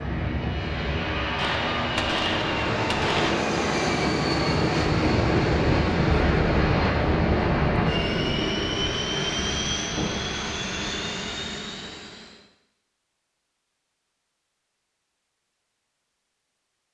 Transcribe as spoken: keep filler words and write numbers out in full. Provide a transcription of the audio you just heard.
(no speech)